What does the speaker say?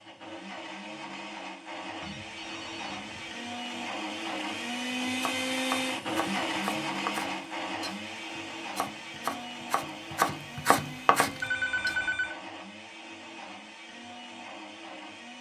(no speech)